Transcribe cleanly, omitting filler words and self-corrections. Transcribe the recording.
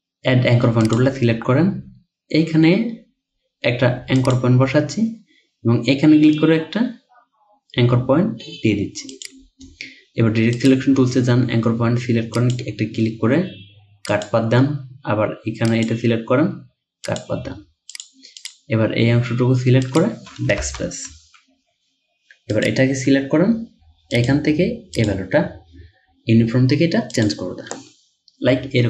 Add anchor point টুলটা select করেন। এইখানে একটা অ্যাঙ্কর পয়েন্ট বসাচ্ছি এবং এখানে ক্লিক করে একটা অ্যাঙ্কর পয়েন্ট দিয়ে দিচ্ছি। এবার ডিরেক্ট সিলেকশন টুলসে যান, অ্যাঙ্কর পয়েন্ট সিলেক্ট করেন, একটা ক্লিক করে কাট পাথ দেন, আবার এখানে এটা সিলেক্ট করেন, কাট পাথ দেন। এবার এই অংশটুকু সিলেক্ট করে ব্যাকস্পেস। এবার এটাকে সিলেক্ট করেন, এখান থেকে এই ভ্যালুটা ইউনিফর্ম থেকে এটা চেঞ্জ করে দেন, লাইক এরকম।